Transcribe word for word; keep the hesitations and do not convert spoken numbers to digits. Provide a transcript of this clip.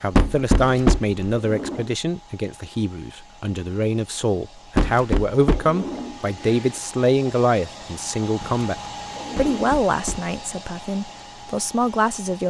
How the Philistines made another expedition against the Hebrews under the reign of Saul, and how they were overcome by David slaying Goliath in single combat. Pretty well last night, said Puffin. Those small glasses of yours